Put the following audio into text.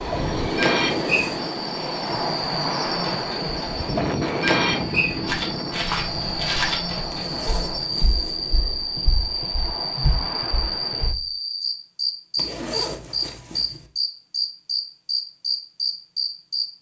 (no speech)